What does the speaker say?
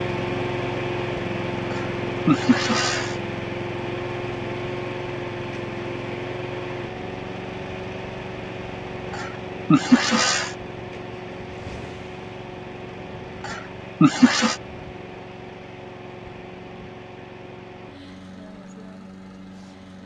(no speech)